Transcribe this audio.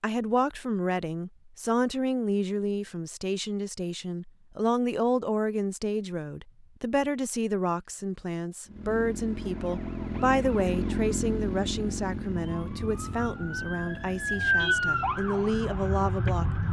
I had walked from Reading, sauntering leisurely from station to station along the old Oregon stage road, the better to see the rocks and plants, birds and people, by the way tracing the rushing Sacramento to its fountains around icy Shasta in the lee of a lava block